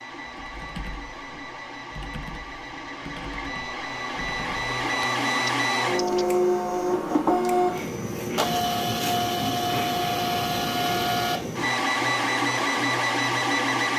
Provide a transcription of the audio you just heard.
(no speech)